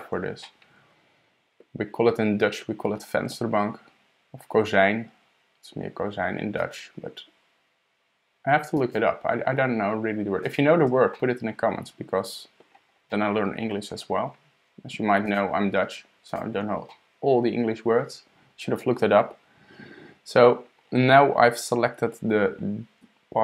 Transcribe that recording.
for this. We call it in Dutch, we call it vensterbank of kozijn. It's meer kozijn in Dutch, but I have to look it up. I don't know really the word. If you know the word, put it in the comments, because then I learn English as well. As you might know, I'm Dutch, so I don't know all the English words. Should have looked it up. So now I've selected the